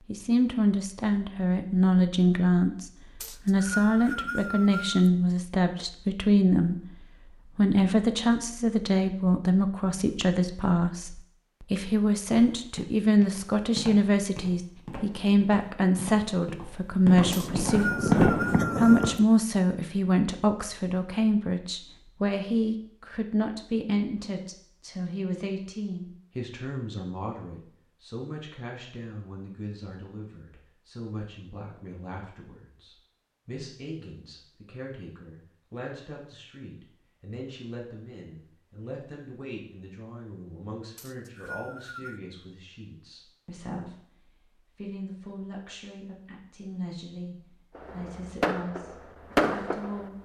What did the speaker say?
He seemed to understand her acknowledging glance, and a silent recognition was established between them whenever the chances of the day brought them across each other's paths. If he were sent to even the Scottish universities, he came back unsettled for commercial pursuits. How much more so if he went to Oxford or Cambridge, where he could not be entered till he was 18. His terms are moderate, so much cash down when the goods are delivered, so much in blackmail afterwards. Miss Aikins, the caretaker, glanced up the street, and then she let them in, and left them to wait in the drawing-room amongst furniture all mysterious with sheets. Herself, feeling the full luxury of acting leisurely, light as it was. After all,